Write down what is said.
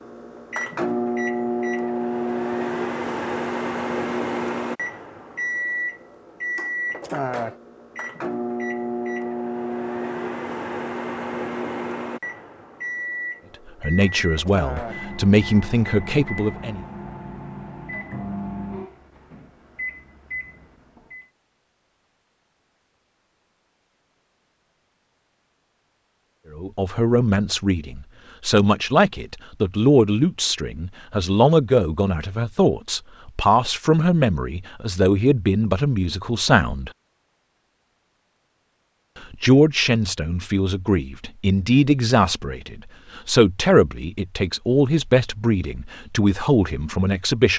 Her nature as well, to make him think her capable of anything. Of her romance reading, so much like it that Lord Lutestring has long ago gone out of her thoughts, passed from her memory as though he had been but a musical sound. George Shenstone feels aggrieved, indeed exasperated, so terribly it takes all his best breeding to withhold him from an exhibition